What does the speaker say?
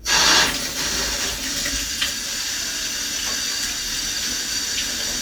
(no speech)